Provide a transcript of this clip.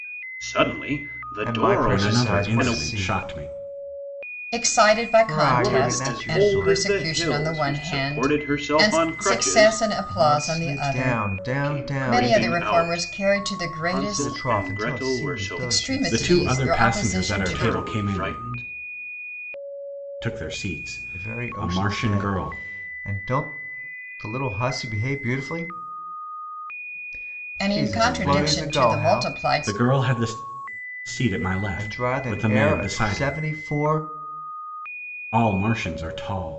Suddenly, the door opened shocked me. Excited by contest and persecution on the one hand, and success and applause on the other, many of the reformers carried to the greatest extremities. The two other passengers at our table came in, frightened, took their seats. A Martian girl. And don't the little hussy behave beautifully? And in contradiction to the multiplied... The girl had the seat at my left, with the man beside her. 74. All Martians are tall.